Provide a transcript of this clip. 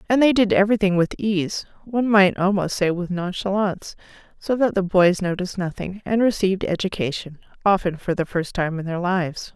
and they did everything with ease, one might almost say with nonchalance, so that the boys noticed nothing and received education, often for the first time in their lives.